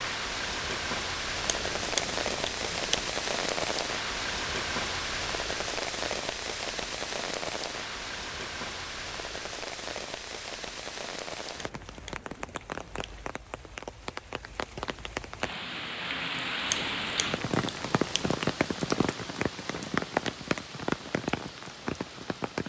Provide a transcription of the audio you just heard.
(no speech)